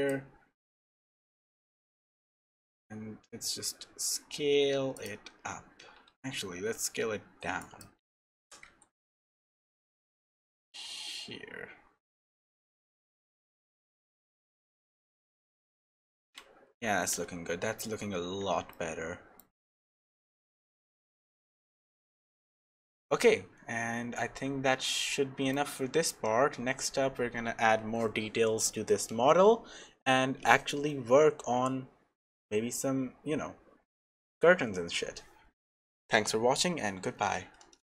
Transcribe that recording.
here, and let's just scale it up. Actually, let's scale it down here. Yeah, that's looking good. That's looking a lot better. Okay, and I think that should be enough for this part. Next up, we're gonna add more details to this model and actually work on maybe some, curtains and shit. Thanks for watching and goodbye.